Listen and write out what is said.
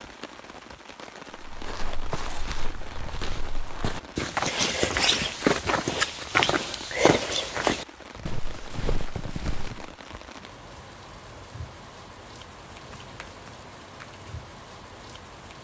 (no speech)